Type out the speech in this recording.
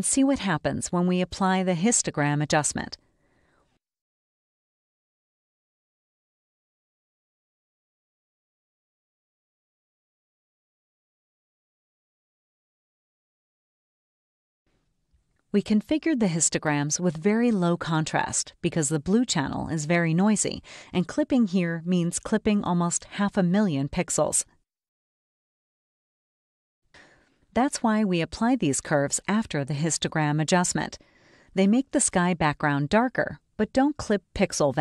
See what happens when we apply the histogram adjustment. We configured the histograms with very low contrast because the blue channel is very noisy, and clipping here means clipping almost 500,000 pixels. That's why we applied these curves after the histogram adjustment. They make the sky background darker, but don't clip pixel values.